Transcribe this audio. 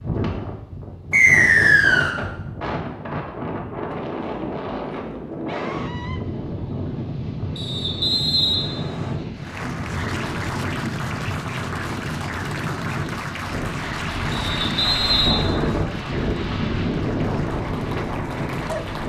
(no speech)